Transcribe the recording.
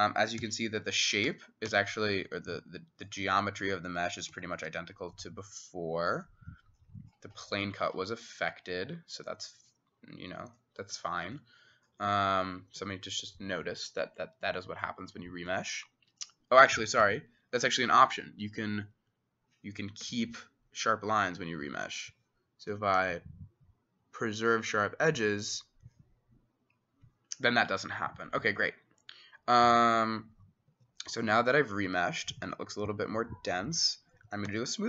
As you can see that the shape is actually, or the geometry of the mesh is pretty much identical to before. The plane cut was affected, so that's, you know, that's fine. Somebody just noticed that is what happens when you remesh. Oh, actually, sorry, that's actually an option. You can keep sharp lines when you remesh. So if I preserve sharp edges, then that doesn't happen. Okay, great. So now that I've remeshed and it looks a little bit more dense, I'm going to do a smooth